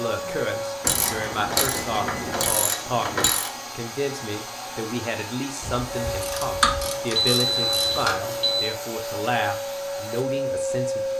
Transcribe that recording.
The occurrence during my first talk with Paul Harvey convinced me that we had at least something in common, the ability to smile, therefore to laugh, noting a sense of